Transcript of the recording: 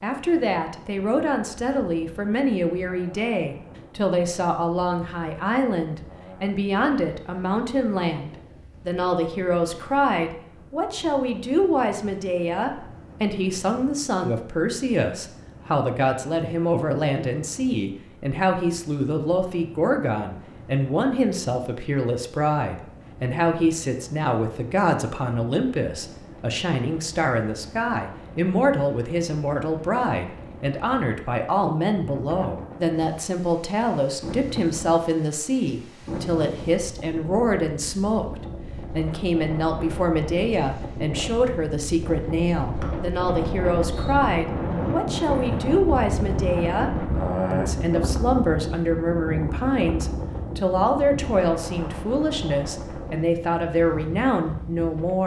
After that they rode on steadily for many a weary day, till they saw a long high island, and beyond it a mountain land. Then all the heroes cried, "What shall we do, wise Medea?" And he sung the song of Perseus, how the gods led him over land and sea, and how he slew the loathly Gorgon, and won himself a peerless bride, and how he sits now with the gods upon Olympus, a shining star in the sky, immortal with his immortal bride, and honored by all men below. Then that simple Talus dipped himself in the sea, till it hissed and roared and smoked, and came and knelt before Medea, and showed her the secret nail. Then all the heroes cried, "What shall we do, wise Medea?" And of slumbers under murmuring pines, till all their toil seemed foolishness, and they thought of their renown no more.